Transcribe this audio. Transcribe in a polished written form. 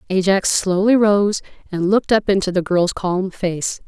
Ajax slowly rose and looked up into the girl's calm face.